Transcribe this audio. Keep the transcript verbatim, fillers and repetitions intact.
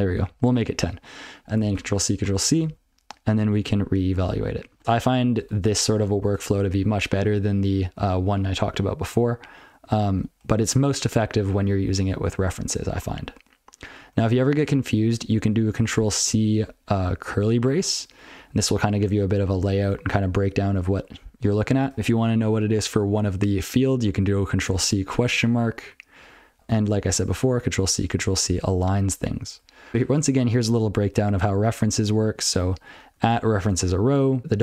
There we go. We'll make it ten. And then control C, control C, and then we can reevaluate it. I find this sort of a workflow to be much better than the uh, one I talked about before, um, but it's most effective when you're using it with references, I find. Now, if you ever get confused, you can do a control C uh, curly brace. This will kind of give you a bit of a layout and kind of breakdown of what you're looking at. If you want to know what it is for one of the fields, you can do a control C question mark. And like I said before, control C, control C aligns things. Once again, here's a little breakdown of how references work. So at references a row, the